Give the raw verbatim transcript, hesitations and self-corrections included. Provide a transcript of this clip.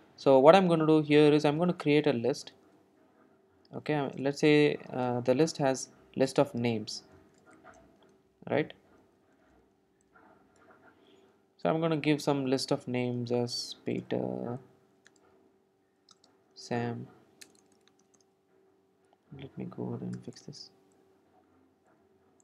So what I'm going to do here is I'm going to create a list. Okay, let's say uh, the list has list of names, right? So I'm going to give some list of names as Peter, Sam. Let me go ahead and fix this.